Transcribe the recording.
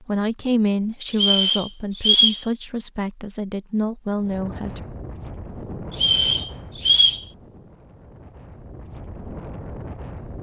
When I came in, she rose up and paid me such respect as I did not well know how to